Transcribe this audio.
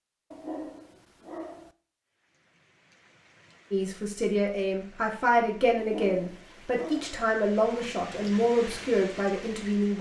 For steadier aim, I fired again and again, but each time a longer shot and more obscured by the intervening